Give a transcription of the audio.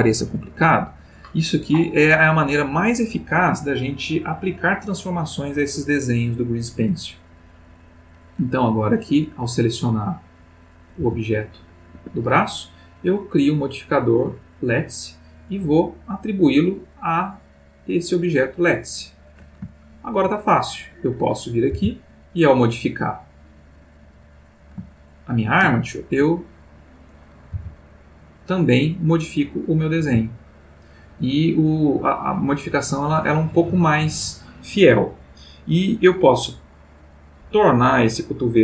pareça complicado, isso aqui é a maneira mais eficaz da gente aplicar transformações a esses desenhos do Green Stencil. Então agora aqui, ao selecionar o objeto do braço, eu crio o modificador Let's e vou atribuí-lo a esse objeto Let's. Agora está fácil, eu posso vir aqui e ao modificar a minha armature, eu também modifico o meu desenho. E a modificação ela é um pouco mais fiel. E eu posso tornar esse cotovelo